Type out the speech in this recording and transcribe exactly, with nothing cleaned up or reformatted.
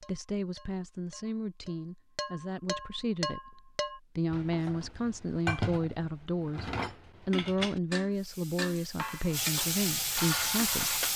This day was passed in the same routine as that which preceded it. The young man was constantly employed out of doors, and the girl in various laborious occupations within, each happy,